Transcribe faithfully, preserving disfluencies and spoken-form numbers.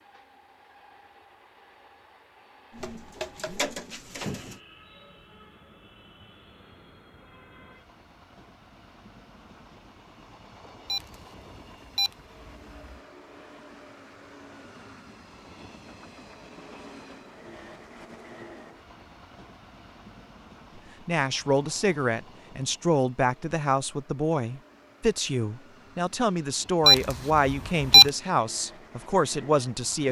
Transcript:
Nash rolled a cigarette and strolled back to the house with the boy. "Fitzhugh, now tell me the story of why you came to this house. Of course it wasn't to see a